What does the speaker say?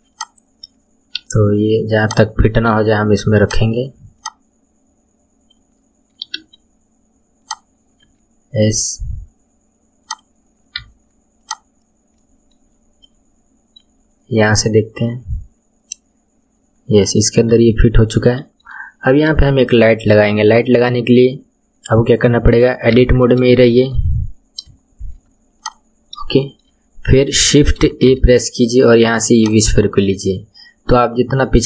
तो ये जहाँ तक फिट ना हो जाए हम इसमें रखेंगे। एस यहाँ से देखते हैं, यस इसके अंदर ये फिट हो चुका है। अब यहाँ पे हम एक लाइट लगाएंगे। लाइट लगाने के लिए अब क्या करना पड़ेगा, एडिट मोड में ही रहिए, ओके। फिर शिफ्ट ए प्रेस कीजिए और यहाँ से यूवी स्फीयर को लीजिए। तो आप जितना